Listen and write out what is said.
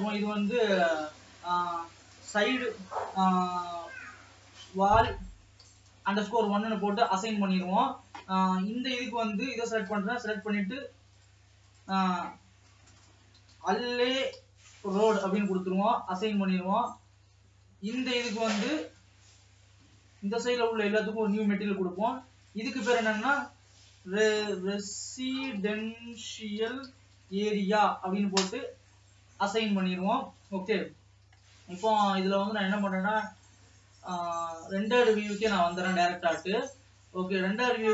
இது வந்து சைடு வால் _1 ன்னு போட்டு அசைன் பண்ணிடுவோம். இந்த இதுக்கு வந்து இதை செலக்ட் பண்றேன். செலக்ட் பண்ணிட்டு அல்லே ரோட் அப்படின்னு கொடுத்துருவோம். அசைன் பண்ணிடுவோம். இந்த இதுக்கு வந்து இந்த சைடில் உள்ள எல்லாத்துக்கும் ஒரு நியூ மெட்டீரியல் கொடுப்போம். இதுக்கு பேர் என்னன்னா ரெசிடென்ஷியல் ஏரியா அப்படின்னு போட்டு அசைன் பண்ணிடுவோம். ஓகே, இப்போ இதில் வந்து நான் என்ன பண்ணுறேன்னா ரெண்டாவது வியூக்கே நான் வந்துடுறேன் டைரக்டாட்டு. ஓகே, ரெண்டாவது வியூ